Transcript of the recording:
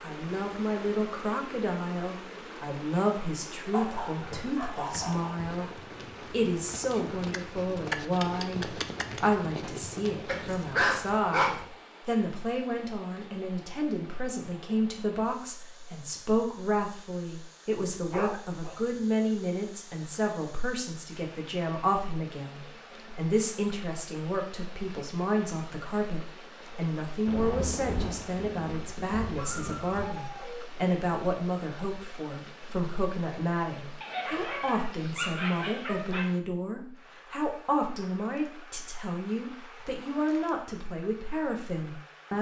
I love my little crocodile. I love his truthful, toothful smile. It is so wonderful and wide. I like to see it from outside." Then the play went on, and an attendant presently came to the box and spoke wrathfully. It was the work of a good many minutes and several persons to get the jam off him again, and this interesting work took people's minds off the carpet, and nothing more was said just then about its badness as a bargain, and about what Mother hoped for from cocoanut matting. "How often," said Mother, opening the door, "how often am I to tell you that you are not to play with paraffin?